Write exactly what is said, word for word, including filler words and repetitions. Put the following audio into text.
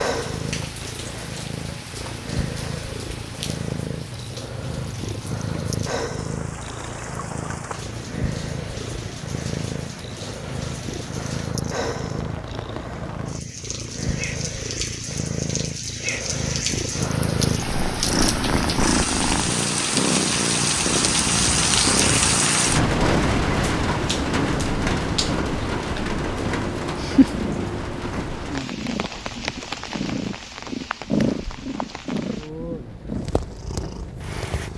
(no speech)